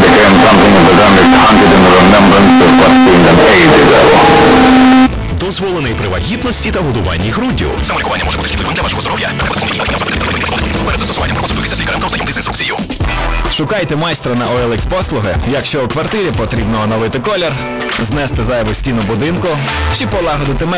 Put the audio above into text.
became something that is haunted in the remembrance of what seemed an age ago. Дозволений при вагітності та годуванні груддю. Самолікування може бути шкідливим для вашого здоров'я. Перед застосуванням консультуйтеся з лікарем та ознайомтесь з інструкцією. Шукайте майстра на OLX-послуги, якщо у квартирі потрібно оновити колір, знести зайву стіну будинку чи полагодити меблі.